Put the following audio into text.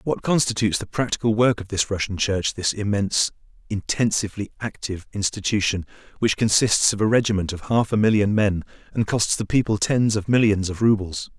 What constitutes the practical work of this Russian church, this immense, intensively active institution, which consists of a regiment of 500,000 men and costs the people tens of millions of rubles?